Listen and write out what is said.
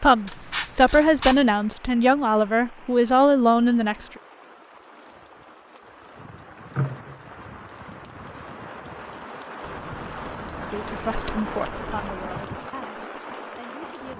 Come, supper has been announced, and young Oliver, who is all alone in the next room. To thrust him forth upon the world. And you should be able